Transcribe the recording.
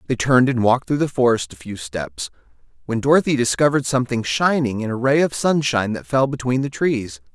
They turned and walked through the forest a few steps, when Dorothy discovered something shining in a ray of sunshine that fell between the trees.